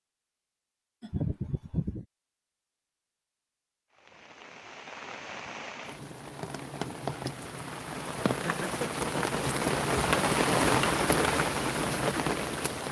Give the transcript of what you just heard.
(no speech)